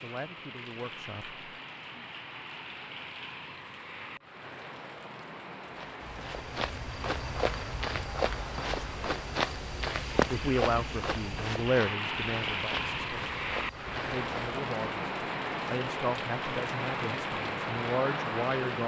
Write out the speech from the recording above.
The latitude of the workshop if we allow for a few irregularities demanded by the suspension. Takes one of the revolvers. I install half a dozen magnum stones in a large wire